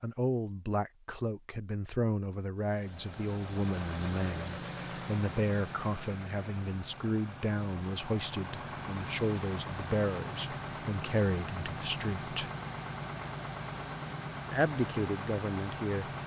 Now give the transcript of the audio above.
An old black cloak had been thrown over the rags of the old woman and the man, when the bare coffin, having been screwed down, was hoisted on the shoulders of the bearers and carried into the street. Abdicated government here